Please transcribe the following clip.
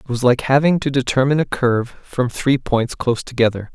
It was like having to determine a curve from 3 points close together.